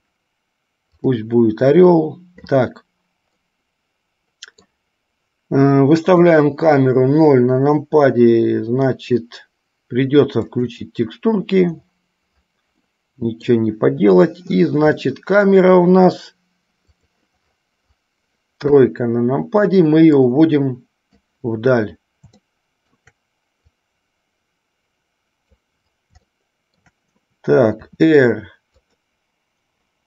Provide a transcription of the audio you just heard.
Пусть будет орел. Так. Выставляем камеру 0 на нампаде. Значит, придется включить текстурки. Ничего не поделать. И значит, камера у нас 3 на нампаде. Мы ее уводим вдаль. Так, R